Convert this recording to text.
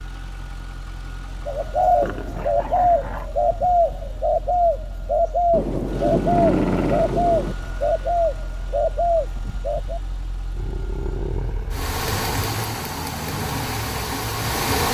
(no speech)